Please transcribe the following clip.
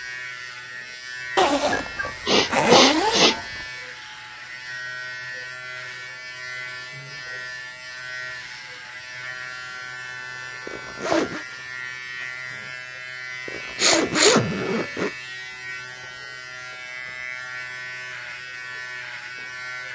(no speech)